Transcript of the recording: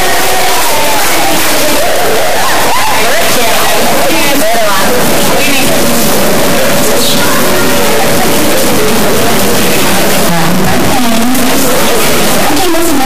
(no speech)